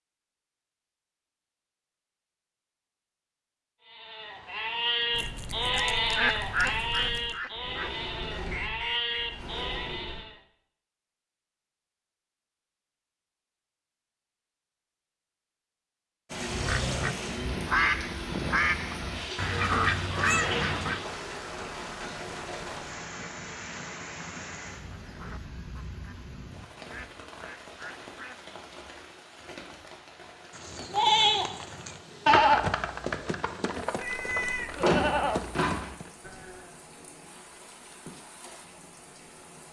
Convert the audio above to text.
(no speech)